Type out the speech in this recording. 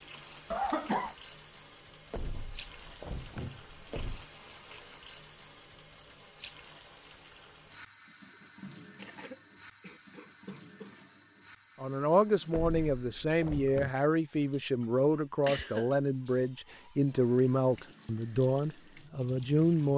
On an August morning of the same year, Harry Feversham rode across the Lennon Bridge into Rimelton. On the dawn of a June morning,